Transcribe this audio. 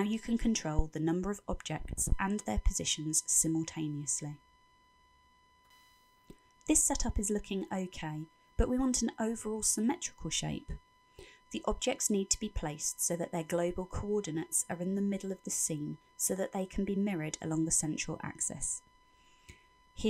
Now you can control the number of objects and their positions simultaneously. This setup is looking okay, but we want an overall symmetrical shape. The objects need to be placed so that their global coordinates are in the middle of the scene so that they can be mirrored along the central axis. Here